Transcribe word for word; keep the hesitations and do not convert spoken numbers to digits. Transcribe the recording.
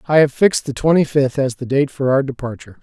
I have fixed the twenty-fifth as the date for our departure.